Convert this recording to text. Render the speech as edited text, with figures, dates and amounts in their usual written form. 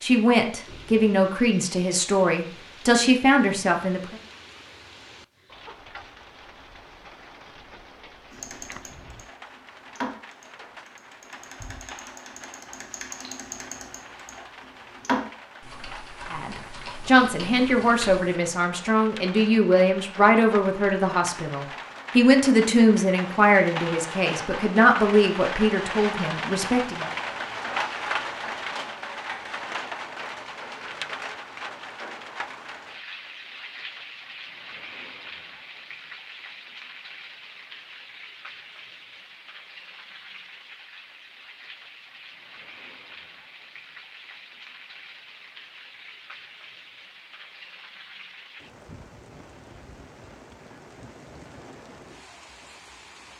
She went, giving no credence to his story, till she found herself in the prison. Johnson, hand your horse over to Miss Armstrong, and do you, Williams, ride over with her to the hospital. He went to the Tombs and inquired into his case, but could not believe what Peter told him respecting it.